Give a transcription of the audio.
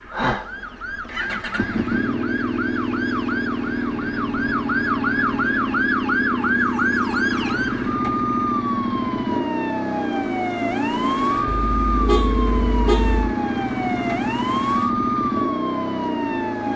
(no speech)